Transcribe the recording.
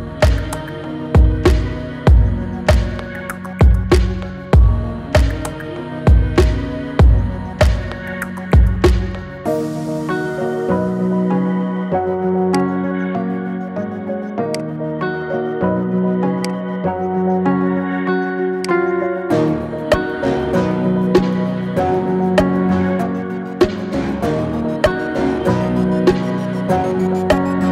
(no speech)